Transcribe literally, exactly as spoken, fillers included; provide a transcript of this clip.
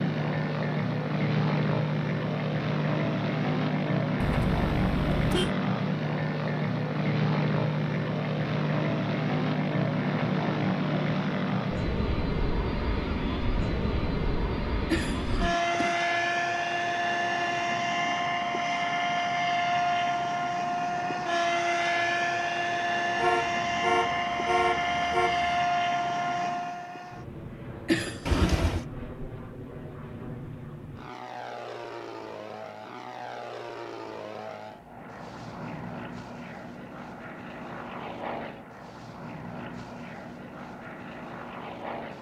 (no speech)